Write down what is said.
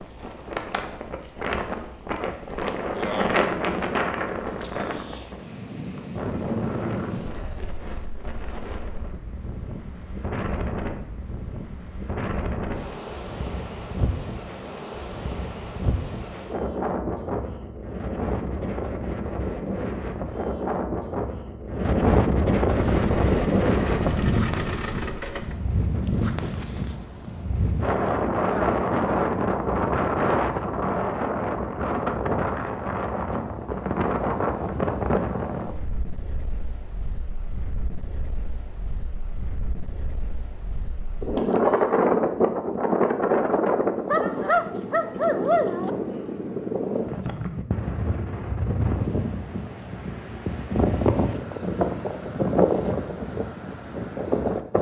(no speech)